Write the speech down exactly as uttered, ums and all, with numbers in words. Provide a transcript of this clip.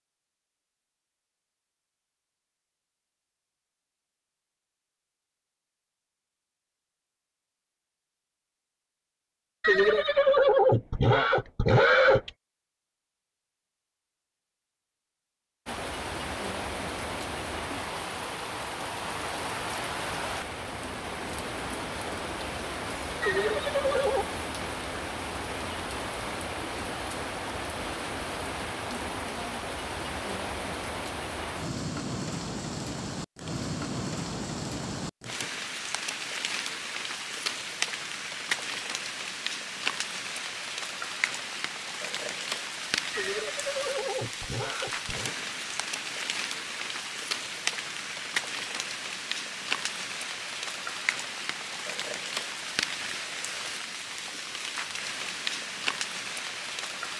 (no speech)